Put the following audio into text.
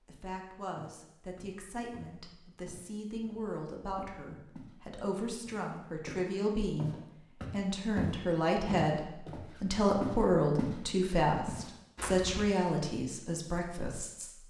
The fact was that the excitement of the seething world about her had overstrung her trivial being and turned her light head until it whirled too fast. Such realities as breakfasts,